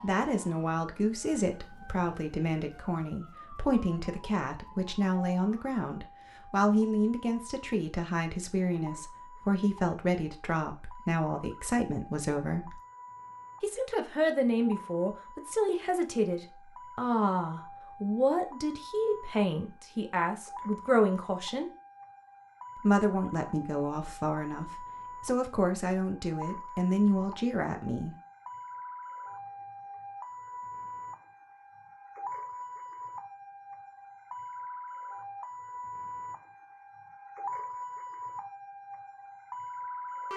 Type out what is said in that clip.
"That isn't a wild goose, is it?" proudly demanded Corny, pointing to the cat, which now lay on the ground, while he leaned against a tree to hide his weariness, for he felt ready to drop, now all the excitement was over. He seemed to have heard the name before, but still he hesitated. "Ah, what did he paint?" he asked, with growing caution. "Mother won't let me go off far enough, so of course I don't do it, and then you all jeer at me."